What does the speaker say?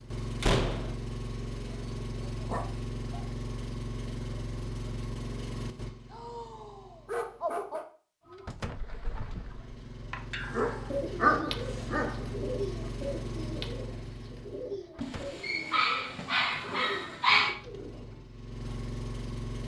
(no speech)